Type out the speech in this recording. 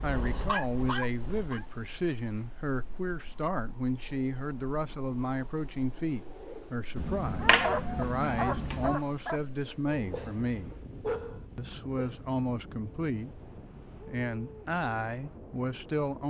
I recall with a vivid precision her queer start when she heard the rustle of my approaching feet, her surprise, her eyes almost of dismay for me. This was almost complete, and I was still